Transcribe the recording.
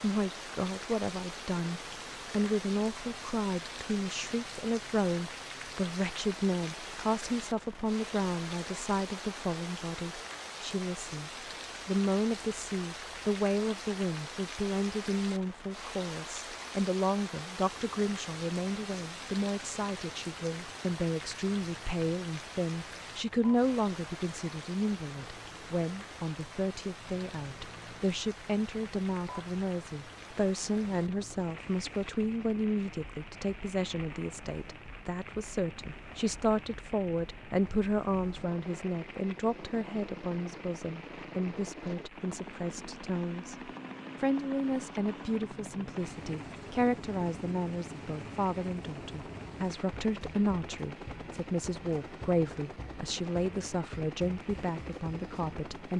My God, what have I done? And with an awful cry between a shriek and a groan, the wretched Ned cast himself upon the ground by the side of the fallen body. She listened. The moan of the sea, the wail of the wind were blended in mournful chorus, and the longer Dr. Grimshaw remained away, the more excited she grew, and though extremely pale and thin, she could no longer be considered an invalid, when, on the 30th day out, their ship entered the mouth of the Mersey. Fersen and herself must go to England immediately to take possession of the estate. That was certain. She started forward and put her arms round his neck and dropped her head upon his bosom and whispered in suppressed tones. Friendliness and a beautiful simplicity characterized the manners of both father and daughter. "Has ruptured an artery," said Mrs. Warp gravely, as she laid the sufferer gently back upon the carpet and